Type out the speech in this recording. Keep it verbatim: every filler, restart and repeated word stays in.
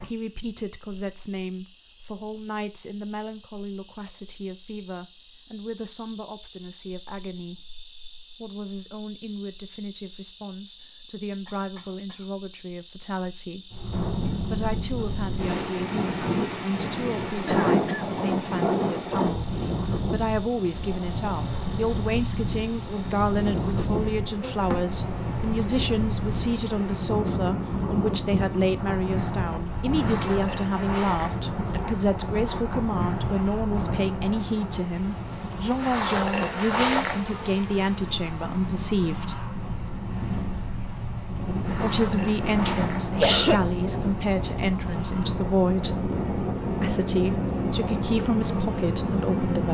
He repeated Cosette's name for whole nights in the melancholy loquacity of fever, and with the sombre obstinacy of agony. What was his own inward definitive response to the unbribable interrogatory of fatality? But I too have had the idea you have, and two or three times the same fancy has come over me, but I have always given it up. The old wainscoting was garlanded with foliage and flowers. The musicians were seated on the sofa on which they had laid Marius down, immediately after having laughed, at Cosette's graceful command, when no one was paying any heed to him. Jean Valjean had risen and had gained the antechamber unperceived. What is re-entrance into the galleys compared to entrance into the void? Acety took a key from his pocket and opened the